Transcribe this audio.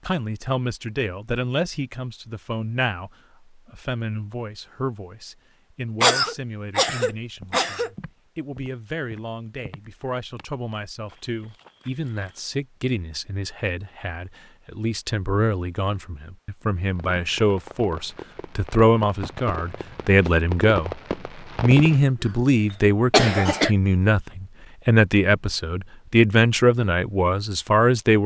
Kindly tell Mr. Dale that unless he comes to the phone now," a feminine voice, her voice, in well-simulated indignation was heard, "it will be a very long day before I shall trouble myself to—" Even that sick giddiness in his head had, at least temporarily, gone from him by a show of force. To throw him off his guard, they had let him go, meaning him to believe they were convinced he knew nothing, and that the episode, the adventure of the night, was, as far as they were